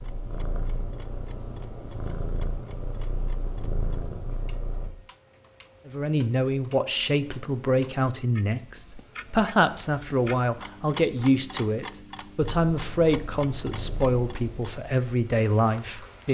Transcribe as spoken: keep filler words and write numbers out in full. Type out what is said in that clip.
Never any knowing what shape it will break out in next. Perhaps after a while I'll get used to it, but I'm afraid concerts spoil people for everyday life.